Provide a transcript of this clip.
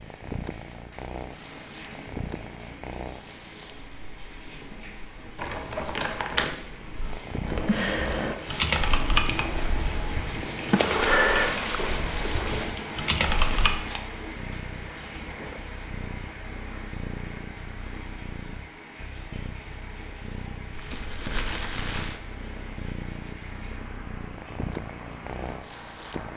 (no speech)